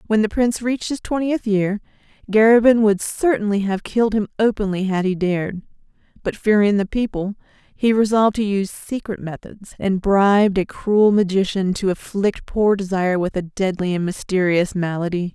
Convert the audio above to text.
When the prince reached his 20th year, Garabin would certainly have killed him openly had he dared. But fearing the people, he resolved to use secret methods and bribed a cruel magician to afflict poor Desire with a deadly and mysterious malady.